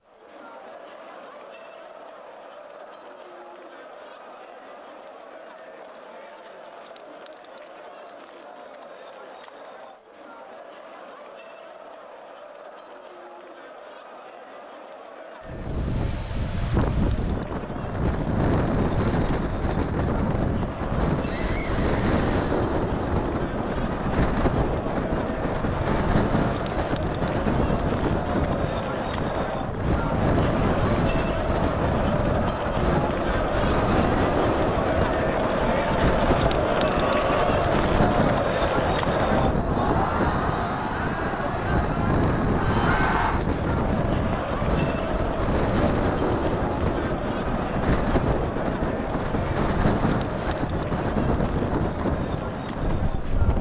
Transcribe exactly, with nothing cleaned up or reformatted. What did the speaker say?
(no speech)